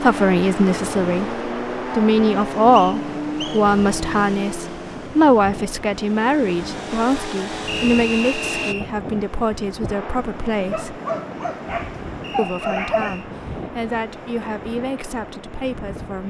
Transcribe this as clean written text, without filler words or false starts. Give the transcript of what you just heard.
Suffering is necessary. The meaning of all. One must harness. My wife is getting married. Vronsky and Magnitsky have been deported to their proper place. Over from town, and that you have even accepted papers for